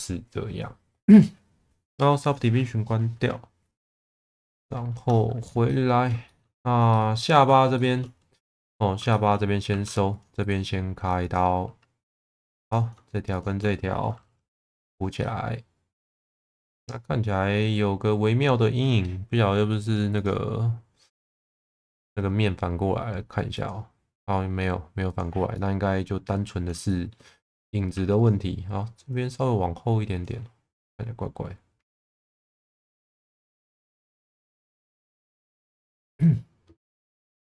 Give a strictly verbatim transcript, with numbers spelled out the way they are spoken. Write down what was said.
是这样。嗯、然后 subdivision 关掉，然后回来啊，下巴这边哦，下巴这边先收，这边先开刀。好，这条跟这条补起来，那看起来有个微妙的阴影，不晓得是不是那个那个面反过来，看一下哦。好，没有没有反过来，那应该就单纯的是影子的问题。好，这边稍微往后一点点，看起来怪怪的。